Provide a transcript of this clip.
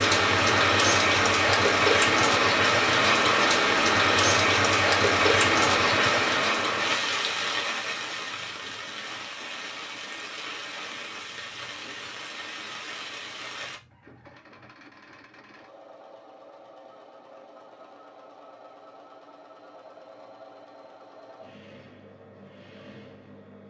(no speech)